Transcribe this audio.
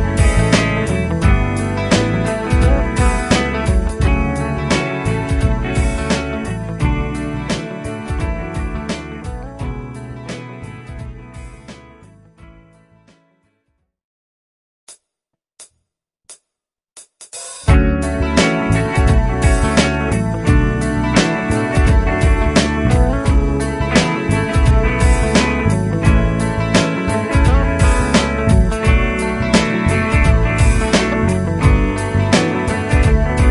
(no speech)